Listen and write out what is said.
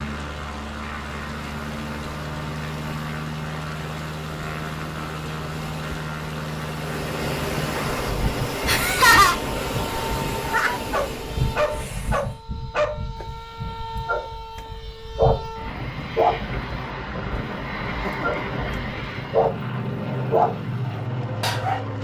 (no speech)